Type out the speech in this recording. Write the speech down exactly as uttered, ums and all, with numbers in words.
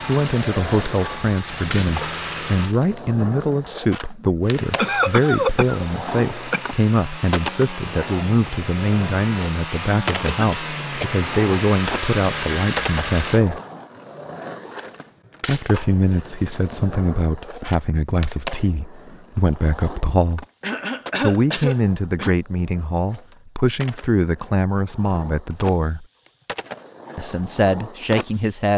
He went into the Hotel France for dinner, and right in the middle of soup, the waiter, very pale in the face, came up and insisted that we move to the main dining room at the back of the house, because they were going to put out the lights in the cafe. After a few minutes, he said something about having a glass of tea, and went back up the hall. So we came into the great meeting hall, pushing through the clamorous mob at the door. Hassan said, shaking his head.